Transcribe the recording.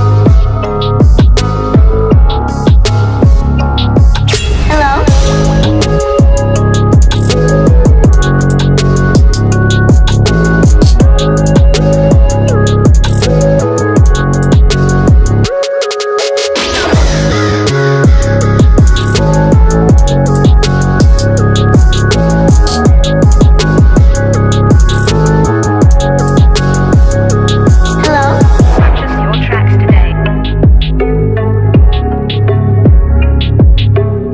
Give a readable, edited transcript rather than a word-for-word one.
(no speech)